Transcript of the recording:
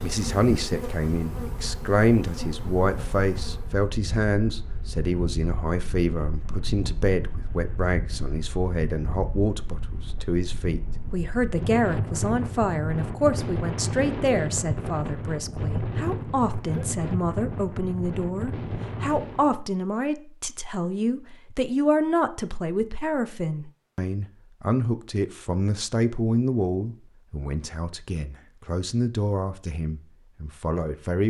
Mrs. Honeysett came in, exclaimed at his white face, felt his hands, said he was in a high fever, and put him to bed with wet rags on his forehead and hot water bottles to his feet. We heard the garret was on fire, and of course we went straight there, said Father briskly. How often, said Mother, opening the door, how often am I to tell you that you are not to play with paraffin? Jane unhooked it from the staple in the wall and went out again, closing the door after him, and followed very